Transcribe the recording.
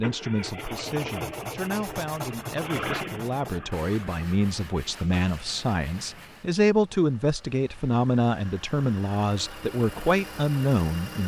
instruments of precision, which are now found in every physical laboratory by means of which the man of science is able to investigate phenomena and determine laws that were quite unknown in